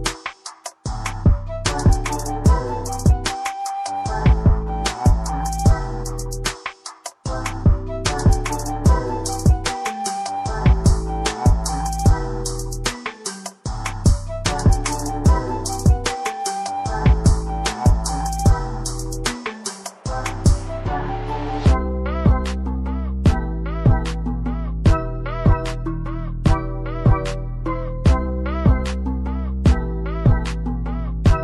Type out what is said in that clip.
(no speech)